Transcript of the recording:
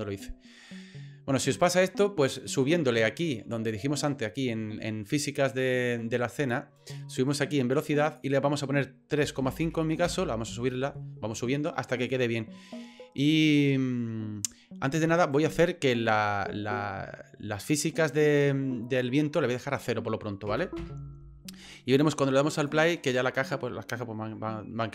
lo hice. Bueno, si os pasa esto, pues subiéndole aquí, donde dijimos antes, aquí en físicas de la escena, subimos aquí en velocidad y le vamos a poner 3,5 en mi caso, la vamos a subirla, vamos subiendo hasta que quede bien. Y antes de nada voy a hacer que las físicas del viento le voy a dejar a 0 por lo pronto, ¿vale? Y veremos cuando le damos al play que ya la caja, pues las cajas pues, van